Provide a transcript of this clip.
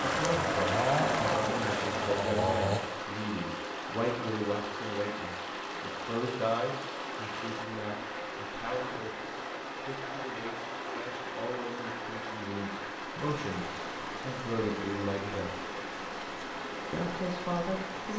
Oh. White, really waxy and weightless, with closed eyes and sleeping mouth, and powerful, quick-footed ape stretched all over its ancient knees, motionless and brilliantly lighted up. Dracula's father?